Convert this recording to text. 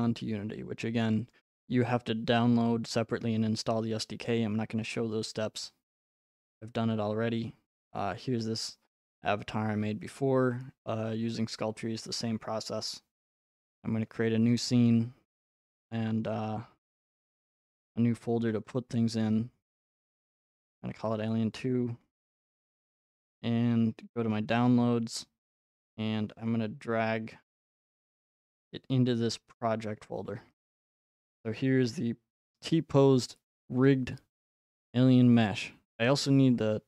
onto Unity, which again, you have to download separately and install the SDK. I'm not going to show those steps. I've done it already. Here's this avatar I made before using Sculptris, the same process. I'm going to create a new scene and a new folder to put things in. I'm going to call it Alien 2 and go to my downloads, and I'm going to drag it into this project folder. So here's the T-posed rigged alien mesh. I also need the